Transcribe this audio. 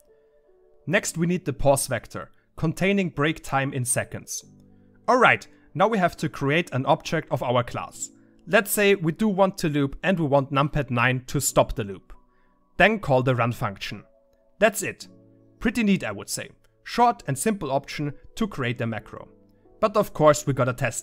Next we need the pause vector, containing break time in seconds. Alright, now we have to create an object of our class. Let's say we do want to loop and we want numpad 9 to stop the loop. Then call the run function. That's it. Pretty neat, I would say. Short and simple option to create a macro. But of course we gotta test